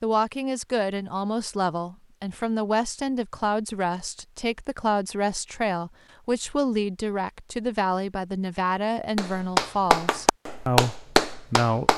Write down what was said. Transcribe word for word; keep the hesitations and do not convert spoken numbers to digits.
The walking is good and almost level, and from the west end of Cloud's Rest, take the Cloud's Rest Trail, which will lead direct to the valley by the Nevada and Vernal Falls. Now, now